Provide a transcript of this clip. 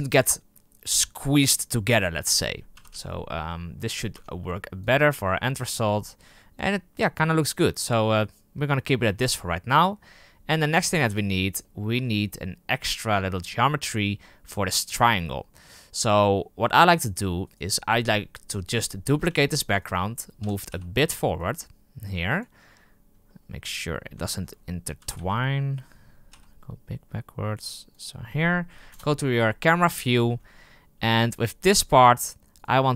get squeezed together, let's say. So this should work better for our end result, and it, yeah, kind of looks good. So we're gonna keep it at this for right now. And the next thing that we need an extra little geometry for this triangle. So what I like to do is I like to just duplicate this background, move it a bit forward here, make sure it doesn't intertwine, go big backwards. So here, go to your camera view, and with this part I want